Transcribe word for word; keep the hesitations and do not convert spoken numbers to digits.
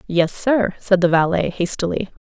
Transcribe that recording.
"Yes, sir," said the valet hastily.